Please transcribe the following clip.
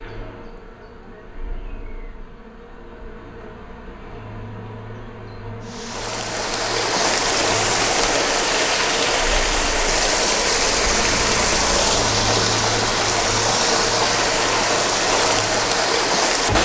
(no speech)